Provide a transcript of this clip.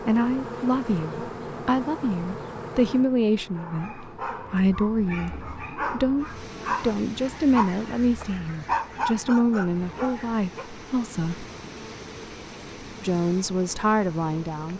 And I love you. I love you. The humiliation of it. I adore you. Don't, just a minute. Let me stay here. Just a moment in the whole life. Elsa." Jones was tired of lying down.